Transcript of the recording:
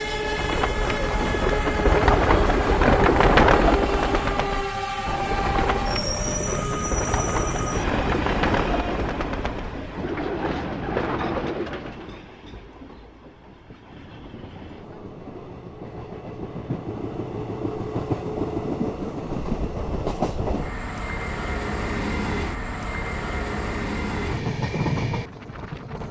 (no speech)